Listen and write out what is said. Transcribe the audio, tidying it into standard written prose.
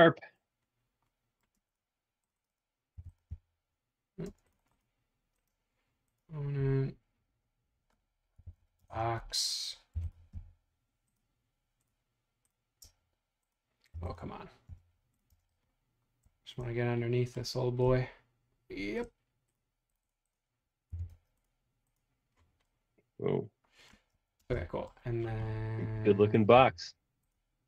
Sharp. Component. Box. Oh, come on. Just want to get underneath this old boy. Yep. Oh. Okay, cool. And then good looking box.